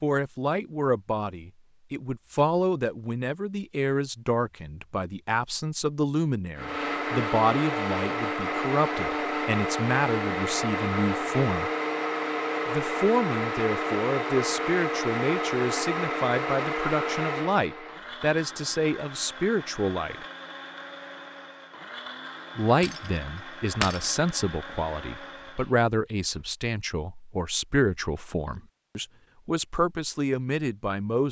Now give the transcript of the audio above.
For if light were a body, it would follow that whenever the air is darkened by the absence of the luminary, the body of light would be corrupted, and its matter would receive a new form. The forming, therefore, of this spiritual nature is signified by the production of light, that is to say, of spiritual light. Light, then, is not a sensible quality, but rather a substantial or spiritual form. Was purposely omitted by Moses